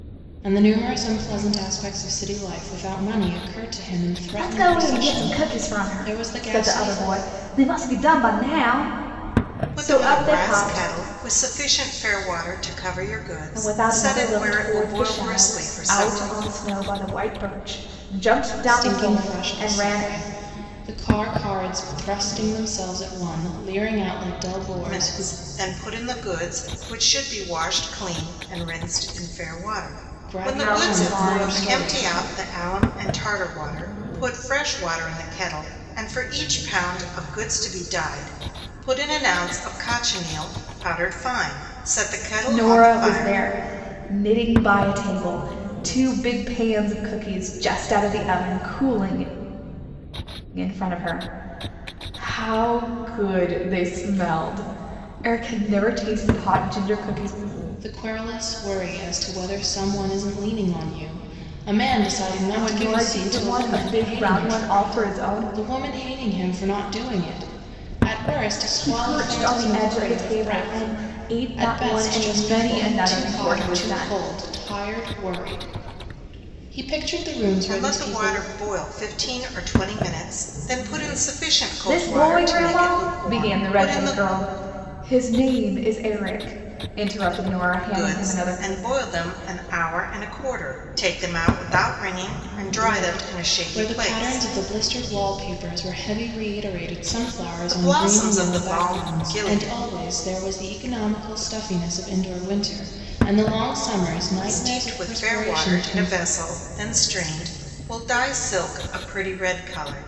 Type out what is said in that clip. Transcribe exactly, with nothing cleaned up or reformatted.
And the numerous unpleasant aspects of city life without money occurred to him in threatening Let's go in and get some cookies from her, there was the gas said the other boy. They must be done by now. Put so up the brass kettle with sufficient fair water to cover your goods. And without set it where it will boil briskly for some out on the snow by the white birch, jumped down the gate and ran in. The car cards thrusting themselves at one, leering out like dull boars. Who then put in the goods, which should be washed clean and rinsed in fair water. When the goods have moved, empty out the alum and tartar water, put fresh water in the kettle, and for each pound of goods to be dyed, put in an ounce of cochineal powdered fine. Set the kettle Nora on fire. was there, knitting by a table, two big pans of cookies just out of the oven, cooling in front of her. How good they smelled. Eric had never tasted hot ginger cookies. The querulous worry as to whether someone isn't leaning on you. A man deciding not to give a seat to a woman, a big round one all for his own. The woman hating him for not doing it. At worst, he swallowed on the edge of the table and ate that one and many another before he was done. Cold, tired, worried. He pictured the rooms where let the water boil fifteen or twenty minutes, then put in sufficient cold this water to make it lukewarm. Began the red-headed girl. His name is Eric. Interrupted Nora, handing him another. And boil them an hour and a quarter. Take them out without wringing and dry them in a shaky place. Where the patterns of the blistered wallpapers were heavy reiterated sunflowers on blossoms of the balm and always there was the economical stuffiness of indoor winter, and the long summers, nightmares with fair water in a vessel, then strained, will dye silk a pretty red color.